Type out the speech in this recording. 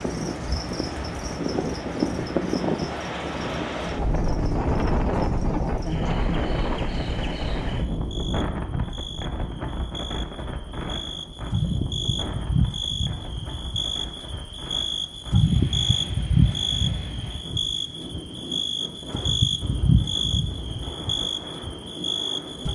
(no speech)